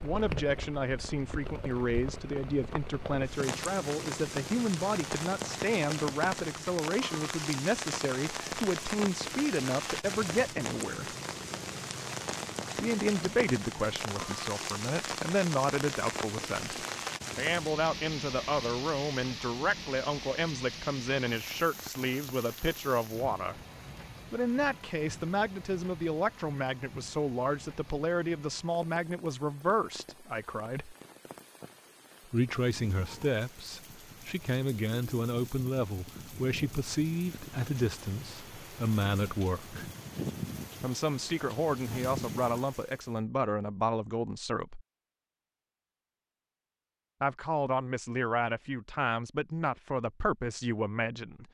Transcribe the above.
One objection I have seen frequently raised to the idea of interplanetary travel is that the human body could not stand the rapid acceleration which would be necessary to attain speed enough to ever get anywhere. The Indian debated the question with himself for a minute, and then nodded a doubtful assent. They ambled out into the other room, and directly Uncle Emslick comes in his shirt sleeves with a pitcher of water. But in that case, the magnetism of the electromagnet was so large that the polarity of the small magnet was reversed, I cried. Retracing her steps, she came again to an open level, where she perceived, at a distance, a man at work. From some secret hoarding, he also brought a lump of excellent butter and a bottle of golden syrup. I've called on Miss Learight a few times, but not for the purpose you imagine.